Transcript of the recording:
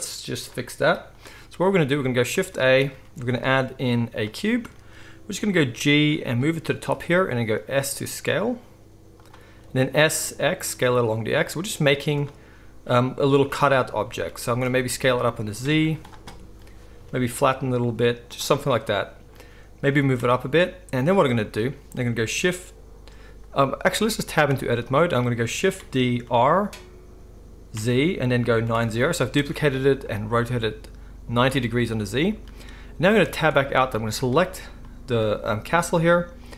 Let's just fix that. So what we're going to do, we're going to go Shift A, we're going to add in a cube. We're just going to go G and move it to the top here, and then go S to scale. And then SX, scale it along the X. We're just making a little cutout object. So I'm going to maybe scale it up on the Z, maybe flatten a little bit, just something like that. Maybe move it up a bit. And then what I'm going to do, I'm going to go Shift, actually let's just tab into edit mode. I'm going to go Shift D, R, Z, and then go 90. So I've duplicated it and rotated it 90 degrees on the Z. Now I'm going to tab back out. I'm going to select the castle here.